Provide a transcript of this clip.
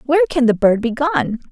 Where can the bird be gone?